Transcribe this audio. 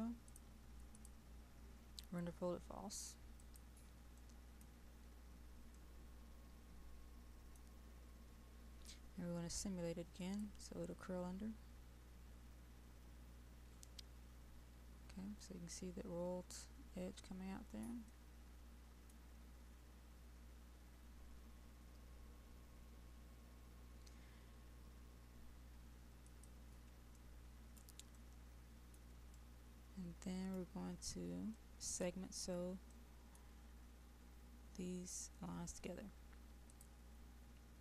Render folder false. And we want to simulate it again, so it'll curl under. Okay, so you can see the rolled edge coming out there. And then we're going to segment sew these lines together.